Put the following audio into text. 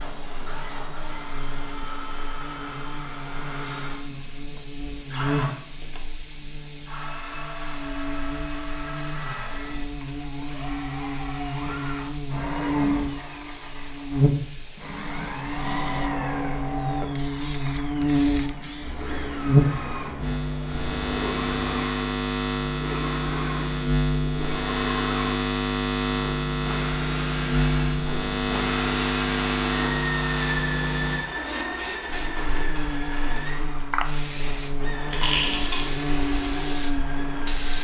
(no speech)